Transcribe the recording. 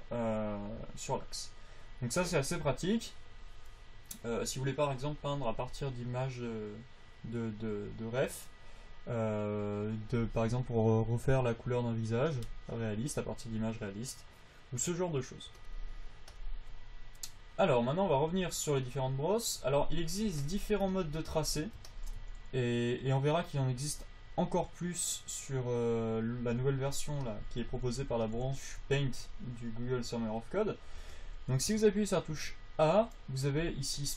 sur l'axe. Donc ça c'est assez pratique. Si vous voulez par exemple peindre à partir d'images de ref, par exemple pour refaire la couleur d'un visage réaliste à partir d'images réalistes, ou ce genre de choses. Alors maintenant on va revenir sur les différentes brosses. Alors il existe différents modes de tracé, et on verra qu'il en existe encore plus sur la nouvelle version là, qui est proposée par la branche Paint du Google Summer of Code. Donc si vous appuyez sur la touche A, vous avez ici